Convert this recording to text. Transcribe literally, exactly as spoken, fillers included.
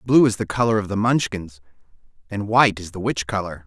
Blue is the color of the Munchkins, and white is the witch color.